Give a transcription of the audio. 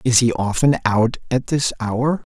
Is he often out at this hour?